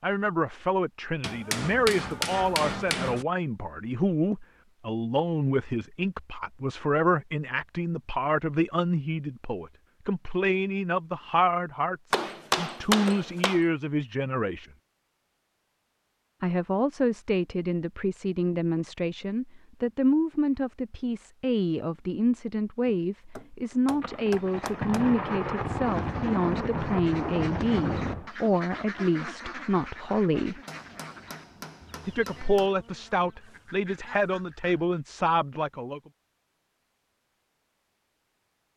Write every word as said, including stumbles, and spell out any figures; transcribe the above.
I remember a fellow at Trinity, the merriest of all our set at a wine party, who, alone with his ink-pot, was forever enacting the part of the unheeded poet, complaining of the hard hearts and tuneless ears of his generation. I have also stated in the preceding demonstration that the movement of the piece A of the incident wave is not able to communicate itself beyond the plane A B, or at least not wholly. He took a pull at the stout, laid his head on the table, and sobbed like a local